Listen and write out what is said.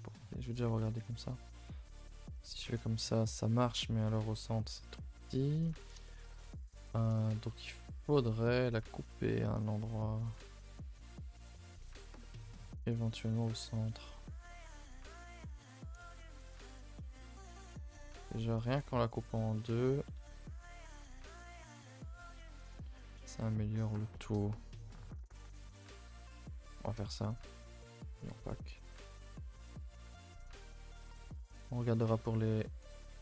Bon, je vais déjà regarder comme ça. Si je fais comme ça, ça marche, mais alors au centre, c'est trop petit. Donc il faudrait la couper à un endroit. Éventuellement au centre. Déjà, rien qu'en la coupant en deux, ça améliore le tout. On va faire ça. Et on pack. On regardera pour les